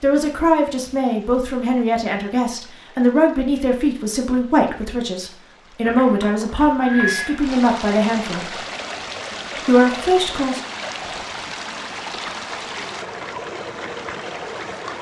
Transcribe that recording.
There was a cry of dismay both from Henrietta and her guest, and the rug beneath their feet was simply white with riches. In a moment I was upon my knees, scooping them up by the handful. "You are first class."